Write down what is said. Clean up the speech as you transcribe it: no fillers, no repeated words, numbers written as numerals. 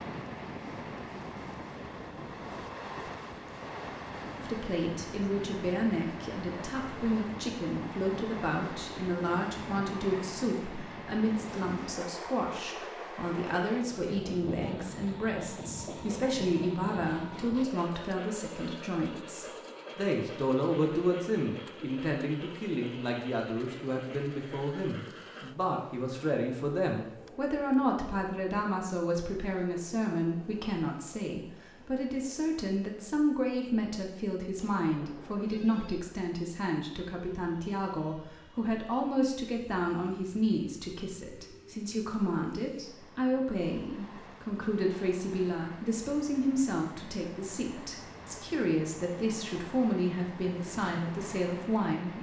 The plate in which a bare neck and a tough wing of chicken floated about in a large quantity of soup amidst lumps of squash, while the others were eating legs and breasts, especially Ibarra, to whose lot fell the second joints. They stole over towards him, intending to kill him like the others who had been before him, but he was ready for them. Whether or not Padre Damaso was preparing a sermon, we cannot say. But it is certain that some grave matter filled his mind, for he did not extend his hand to Capitan Tiago, who had almost to get down on his knees to kiss it. "Since you command it, I obey," concluded Fray Sibilla, disposing himself to take the seat. It's curious that this should formerly have been the sign of the sale of wine